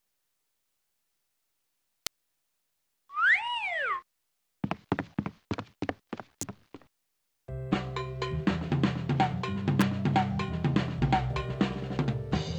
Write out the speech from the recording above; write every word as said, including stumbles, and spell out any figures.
(no speech)